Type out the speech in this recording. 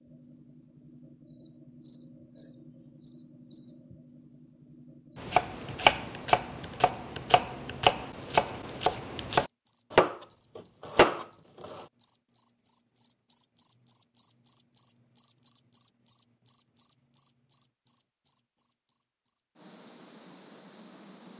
(no speech)